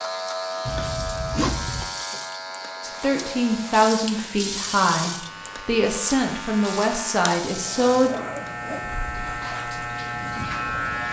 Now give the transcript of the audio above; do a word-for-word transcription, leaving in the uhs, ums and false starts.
thirteen thousand feet high. The ascent from the west side is so